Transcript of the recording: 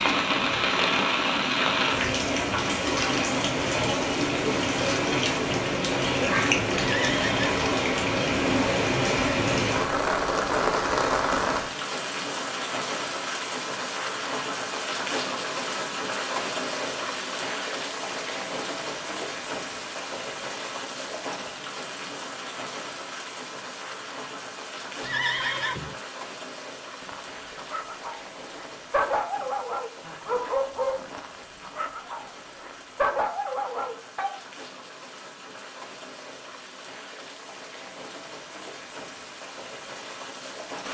(no speech)